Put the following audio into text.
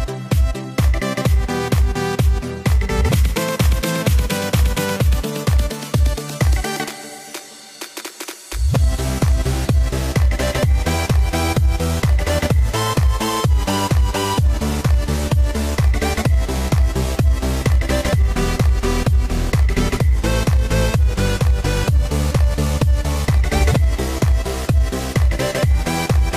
(no speech)